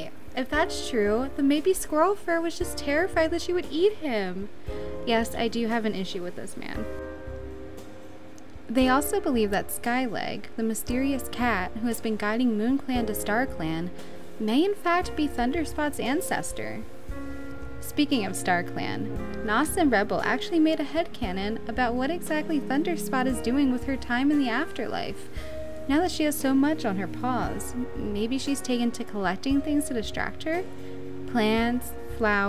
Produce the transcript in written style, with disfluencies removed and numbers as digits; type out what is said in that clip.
If that's true, then maybe Squirrel Fur was just terrified that she would eat him. Yes, I do have an issue with this man. They also believe that Skyleg, the mysterious cat who has been guiding MoonClan to StarClan, may in fact be Thunderspot's ancestor. Speaking of StarClan, Nos and Rebel actually made a headcanon about what exactly Thunderspot is doing with her time in the afterlife. Now that she has so much on her paws, maybe she's taken to collecting things to distract her? Plants, flowers,